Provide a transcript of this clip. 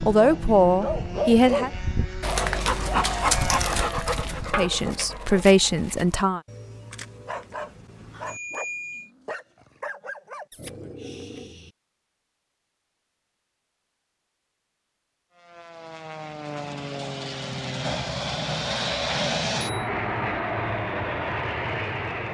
Although poor, he had patience, privations, and time.